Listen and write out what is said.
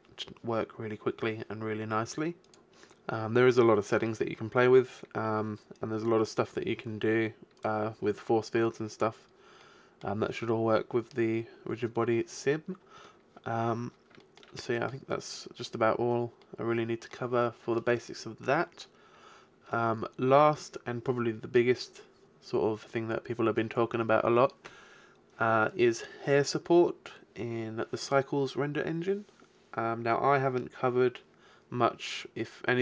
work really quickly and really nicely. There is a lot of settings that you can play with, and there's a lot of stuff that you can do with force fields and stuff. That should all work with the rigid body sim. So yeah, I think that's just about all I really need to cover for the basics of that. Last, and probably the biggest sort of thing that people have been talking about a lot, is hair support in the Cycles render engine. Now I haven't covered much, if any,